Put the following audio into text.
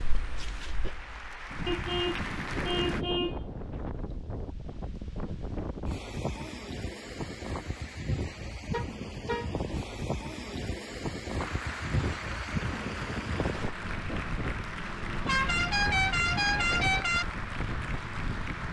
(no speech)